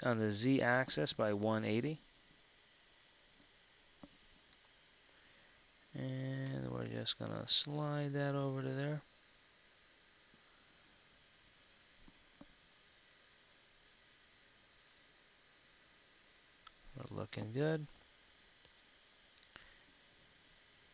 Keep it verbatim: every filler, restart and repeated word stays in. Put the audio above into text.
on the z-axis by one eighty. And we're just going to slide that over to there. We're looking good.